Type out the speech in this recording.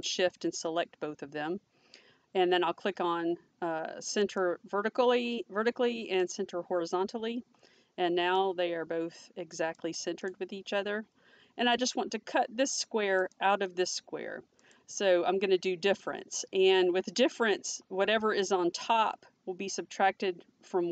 Shift and select both of them. And then I'll click on center vertically and center horizontally. And now they are both exactly centered with each other. And I just want to cut this square out of this square. So I'm going to do difference. And with difference, whatever is on top will be subtracted from